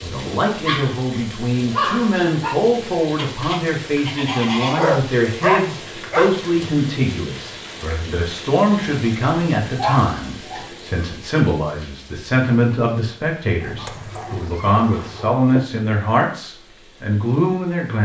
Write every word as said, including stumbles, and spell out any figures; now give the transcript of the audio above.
The light interval between two men fall forward upon their faces in line with their heads closely contiguous. The storm should be coming at the time, since it symbolizes the sentiment of the spectators, who look on with sullenness in their hearts and gloom in their glances.